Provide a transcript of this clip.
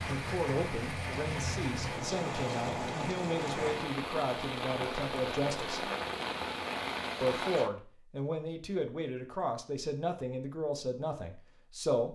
When the court opened, the rain ceased, the sun came out, and Hale made his way through the crowd to the Nevada Temple of Justice, or Ford. And when they two had waded across, they said nothing, and the girl said nothing. So